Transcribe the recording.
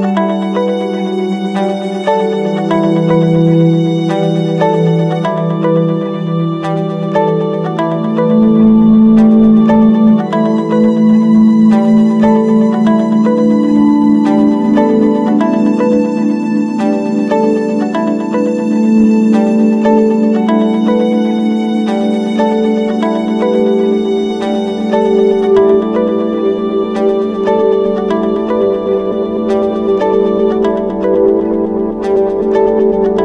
(no speech)